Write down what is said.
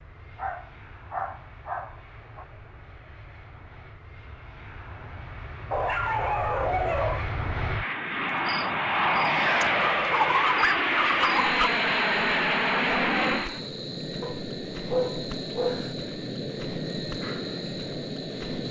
(no speech)